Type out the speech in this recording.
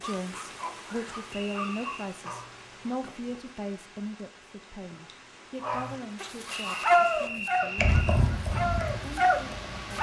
endurance, hope to fail in no crisis, no fear to face any depth of pain. Yet Government should judge